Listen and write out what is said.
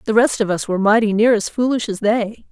The rest of us were mighty near as foolish as they.